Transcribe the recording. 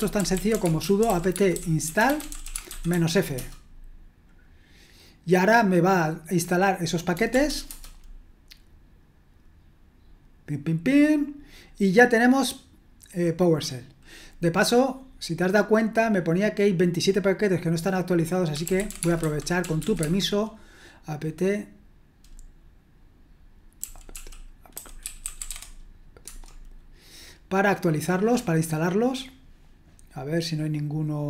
Esto es tan sencillo como sudo apt install -f. Y ahora me va a instalar esos paquetes. Pim, pim, pim. Y ya tenemos PowerShell. De paso, si te has dado cuenta, me ponía que hay 27 paquetes que no están actualizados, así que voy a aprovechar con tu permiso apt para actualizarlos, para instalarlos. A ver si no hay ninguno.